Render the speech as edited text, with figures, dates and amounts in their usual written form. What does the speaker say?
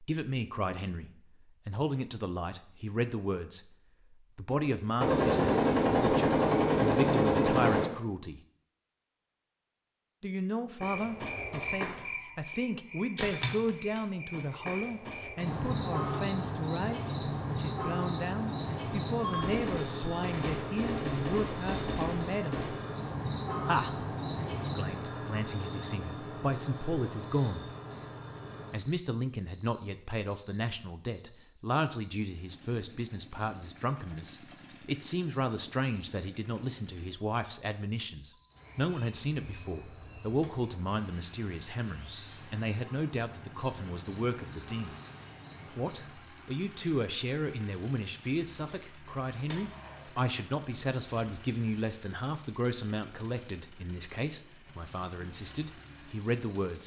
"Give it me," cried Henry, and holding it to the light, he read the words: "The body of Mark Fytton, butcher, and the victim of a tyrant's cruelty." "Do you know, father," he said, "I think we'd best go down into the hollow and put our fence to rights, which is blown down, before the neighbours' swine get in and root up our meadow." "Ha!" he exclaimed, glancing at his finger. "By St. Paul, it is gone!" As Mr. Lincoln had not yet paid off the national debt, largely due to his first business partner's drunkenness, it seems rather strange that he did not listen to his wife's admonitions. No one had seen it before, though all called to mind the mysterious hammering, and they had no doubt that the coffin was the work of the demon. "What? Are you too a sharer in their womanish fears, Suffolk?" cried Henry. "I should not be satisfied with giving you less than half the gross amount collected in this case," my father insisted. He read the words: